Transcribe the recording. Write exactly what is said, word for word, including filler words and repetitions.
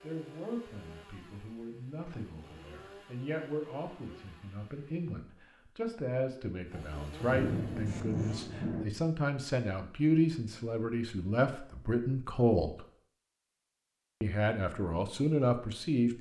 There were plenty of people who were nothing over there, and yet were awfully taken up in England. Just as, to make the balance right, thank goodness, they sometimes sent out beauties and celebrities who left the Britain cold. He had, after all, soon enough perceived